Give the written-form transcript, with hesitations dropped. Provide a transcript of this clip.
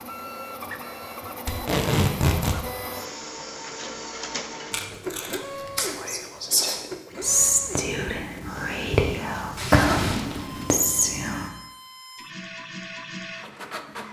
Student Radio coming soon.